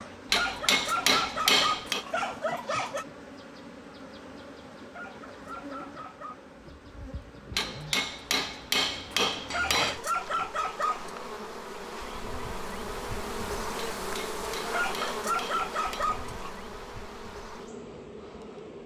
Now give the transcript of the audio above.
(no speech)